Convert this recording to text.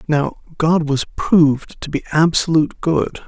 Now, God was proved to be absolute good